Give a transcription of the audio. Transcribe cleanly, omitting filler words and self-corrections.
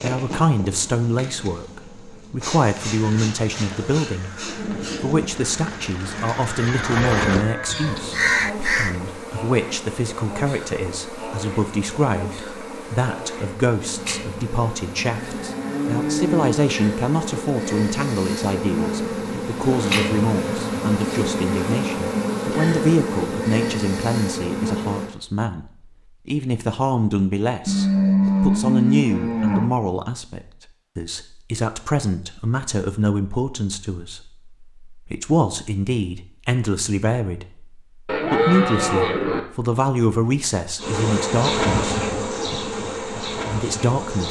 They are a kind of stone lacework, required for the ornamentation of the building, for which the statues are often little more than an excuse, and of which the physical character is, as above described, that of ghosts of departed shafts. Now, civilization cannot afford to entangle its ideals with the causes of remorse and of just indignation, but when the vehicle of nature's inclemency is a heartless man, even if the harm done be less, it puts on a new and a moral aspect. This is at present a matter of no importance to us. It was, indeed, endlessly varied, but needlessly, for the value of a recess is in its darkness, and its darkness